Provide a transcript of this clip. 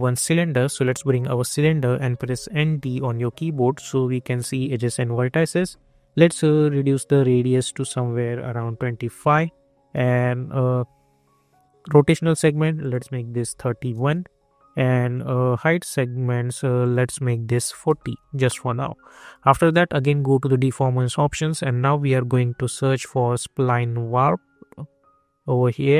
one cylinder. So let's bring our cylinder and press ND on your keyboard so we can see edges and vertices. Let's reduce the radius to somewhere around 25, and rotational segment, let's make this 31, and height segments, let's make this 40 just for now. After that, again go to the deformance options, and now we are going to search for spline warp over here.